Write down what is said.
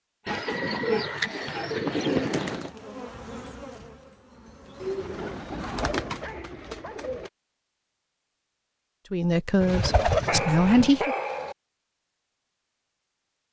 Between their curves, it's now handy.